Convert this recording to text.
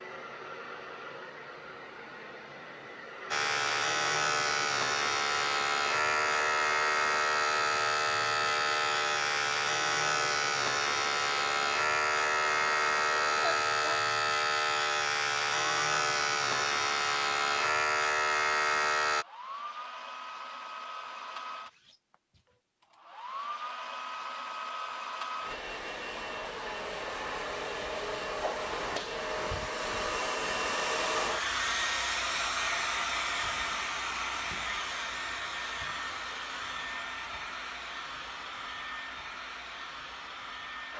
(no speech)